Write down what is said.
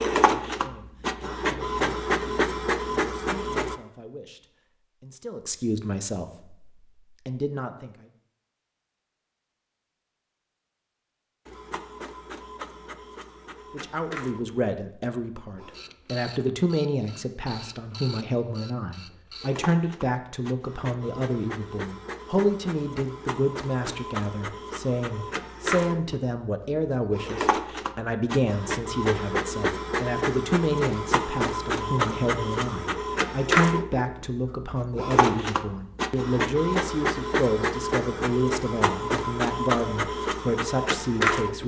if I wished, and still excused myself, and did not think which outwardly was read in every part, and after the two maniacs had passed on whom I held mine eye, I turned it back to look upon the other evil boy. Wholly to me did the good master gather, saying, Say unto them whate'er thou wishest. And I began, since he would have it said. And after the two maniacs had passed on whom I held mine eye, I turned it back to look upon the other evil-born. The luxurious use of clothes discovered earliest of all, in that garden where such seed takes root.